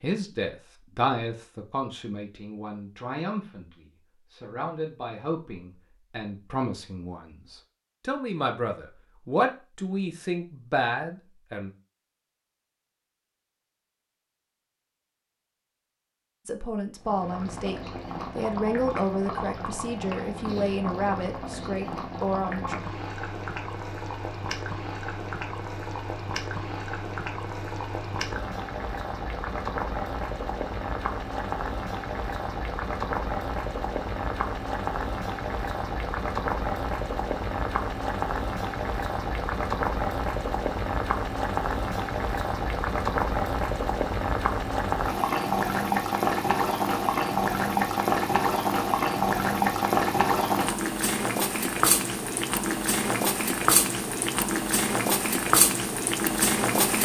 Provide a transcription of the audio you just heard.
His death dieth the consummating one triumphantly, surrounded by hoping and promising ones. Tell me, my brother, what do we think bad and... His opponent's ball on mistake. They had wrangled over the correct procedure if you lay in a rabbit, scrape, or on the tree.